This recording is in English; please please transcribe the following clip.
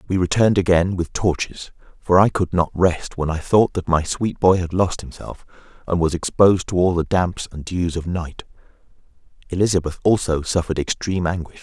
We returned again with torches, for I could not rest when I thought that my sweet boy had lost himself, and was exposed to all the damps and dews of night. Elizabeth also suffered extreme anguish,